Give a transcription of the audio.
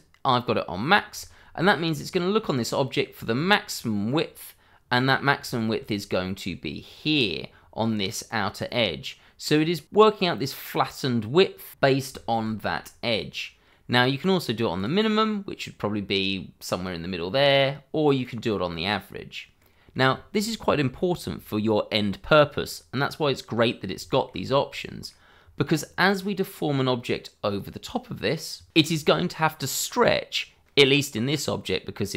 I've got it on max, and that means it's going to look on this object for the maximum width, and that maximum width is going to be here on this outer edge. So it is working out this flattened width based on that edge. Now you can also do it on the minimum, which would probably be somewhere in the middle there, or you can do it on the average. Now this is quite important for your end purpose, and that's why it's great that it's got these options, because as we deform an object over the top of this, it is going to have to stretch, at least in this object because